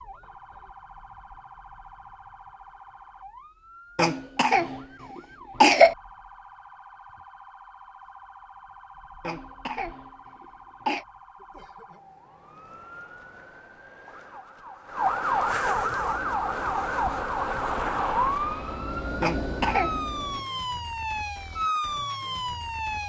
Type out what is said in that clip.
(no speech)